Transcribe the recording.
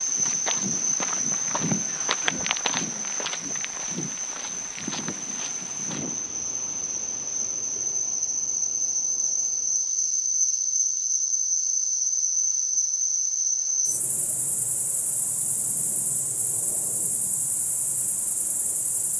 (no speech)